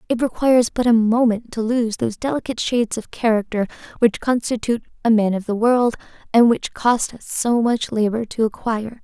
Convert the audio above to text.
It requires but a moment to lose those delicate shades of character which constitute a man of the world, and which cost us so much labor to acquire.